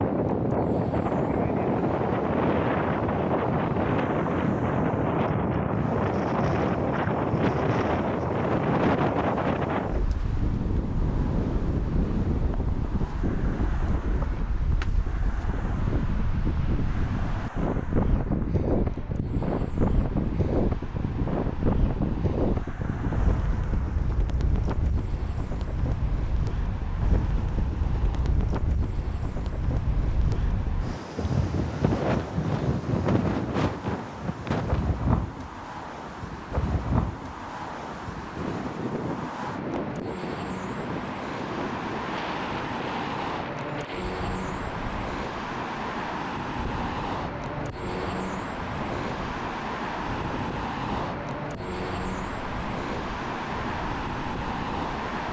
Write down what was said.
(no speech)